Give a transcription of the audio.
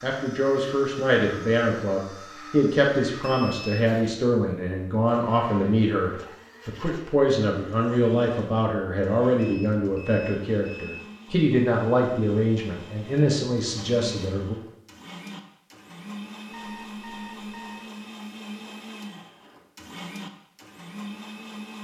After Joe's first night at the Banner Club, he had kept his promise to Hattie Sterling and had gone often to meet her. The quick poison of the unreal life about her had already begun to affect her character. Kitty did not like the arrangement and innocently suggested that her